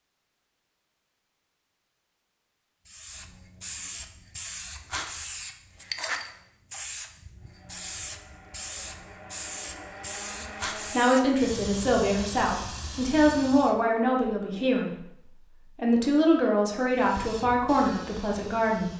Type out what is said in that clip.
Now as interested as Sylvia herself, and tells me more where nobody'll be hearing," and the two little girls hurried off to a far corner of the pleasant garden.